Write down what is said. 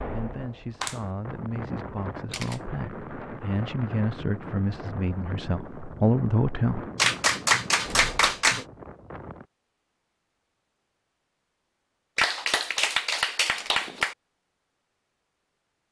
and then she saw that Maisie's boxes were all packed, and she began a search for Mrs. Maiden herself, all over the hotel.